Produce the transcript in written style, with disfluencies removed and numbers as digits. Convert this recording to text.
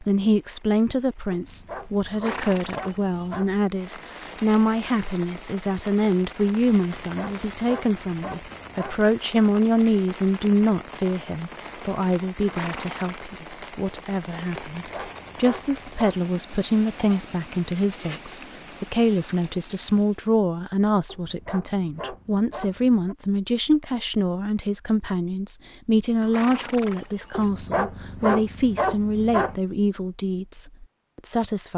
Then he explained to the Prince what had occurred at the well, and added, "Now my happiness is at an end, for you, my son, will be taken from me. Approach him on your knees and do not fear him, for I will be there to help you, whatever happens." Just as the peddler was putting the things back into his box, the Caliph noticed a small drawer and asked what it contained. Once every month the magician Kaschnur and his companions meet in a large hall at this castle, where they feast and relate their evil deeds. Satisfied